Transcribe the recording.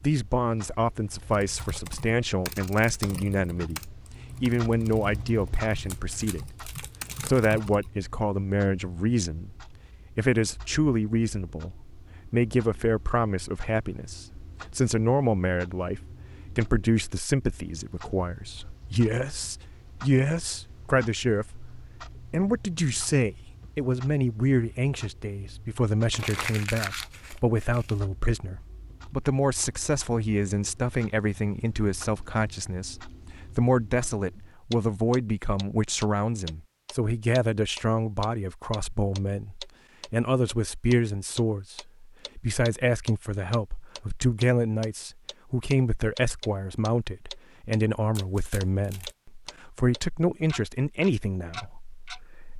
These bonds often suffice for substantial and lasting unanimity, even when no ideal passion preceded, so that what is called a marriage of reason, if it is truly reasonable, may give a fair promise of happiness, since a normal married life can produce the sympathies it requires. "Yes, yes," cried the sheriff. "And what did you say?" It was many weary, anxious days before the messenger came back, but without the little prisoner. But the more successful he is in stuffing everything into his self-consciousness, the more desolate will the void become which surrounds him. So he gathered a strong body of crossbow men, and others with spears and swords, besides asking for the help of 2 gallant knights who came with their esquires mounted and in armor with their men. For he took no interest in anything now,